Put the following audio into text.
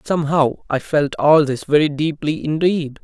Somehow I felt all this very deeply indeed.